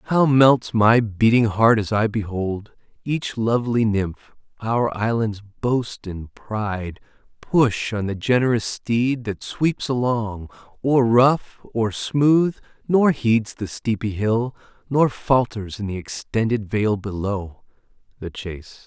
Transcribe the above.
How melts my beating heart as I behold each lovely nymph, our island's boast and pride, push on the generous steed that sweeps along, or rough or smooth, nor heeds the steepy hill, nor falters in the extended vale below. The chase.